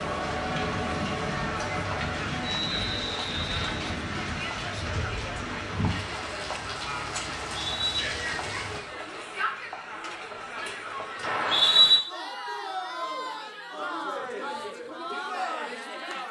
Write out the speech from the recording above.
(no speech)